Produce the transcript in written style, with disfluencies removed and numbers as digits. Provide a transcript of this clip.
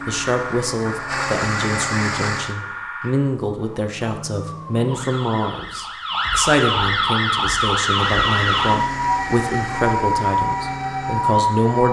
The sharp whistle of the engines from the junction mingled with their shouts of "Men from Mars." Excited men came to the station about 9 o'clock with incredible tidings, and caused no more